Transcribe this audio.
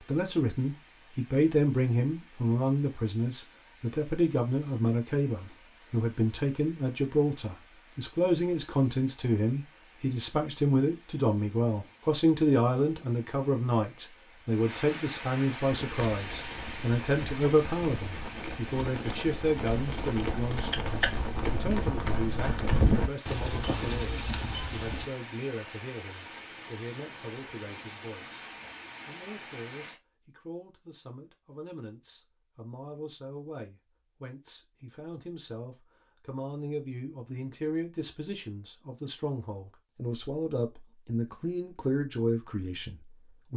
The letter written, he bade them bring him from among the prisoners the deputy governor of Maracaybo, who had been taken at Gibraltar. Disclosing its contents to him, he despatched him with it to Don Miguel. Crossing to the island under cover of night, they would take the Spaniards by surprise, and attempt to overpower them before they could shift their guns to meet the onslaught. Returned from the Cahusac, he addressed the mob of buccaneers who had surged nearer to hear him, for he had not troubled to raise his voice. In all fours he crawled to the summit of an eminence a mile or so away, whence he found himself commanding a view of the interior dispositions of the stronghold, and was swallowed up in the clear joy of creation.